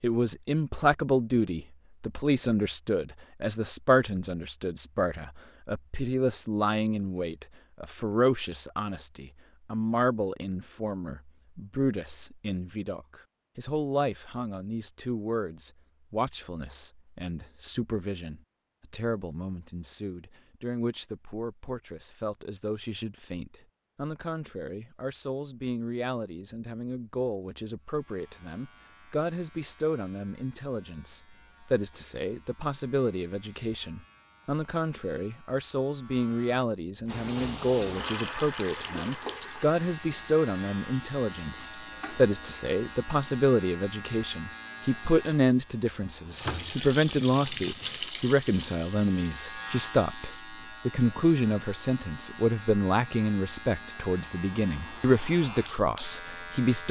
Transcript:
It was implacable duty. The police understood, as the Spartans understood Sparta, a pitiless lying in wait, a ferocious honesty, a marble informer, Brutus in Vidocq. His whole life hung on these two words, watchfulness and supervision. A terrible moment ensued, during which the poor portress felt as though she should faint. On the contrary, our souls being realities and having a goal which is appropriate to them, God has bestowed on them intelligence, that is to say, the possibility of education. On the contrary, our souls being realities and having a goal which is appropriate to them, God has bestowed on them intelligence, that is to say, the possibility of education. He put an end to differences. He prevented lawsuits. He reconciled enemies. She stopped. The conclusion of her sentence would have been lacking in respect towards the beginning. He refused the cross. He bestowed